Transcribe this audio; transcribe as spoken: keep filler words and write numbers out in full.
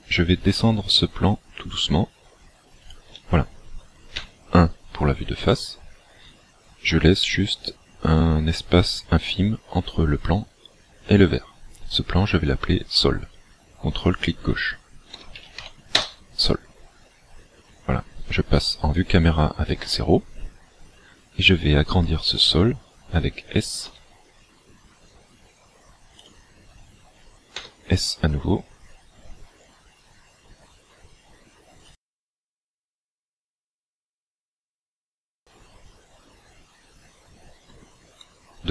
je vais descendre ce plan tout doucement. Voilà. un pour la vue de face. Je laisse juste un espace infime entre le plan et le vert. Ce plan, je vais l'appeler sol. contrôle clic gauche. Sol. Voilà. Je passe en vue caméra avec zéro. Et je vais agrandir ce sol avec S. S à nouveau.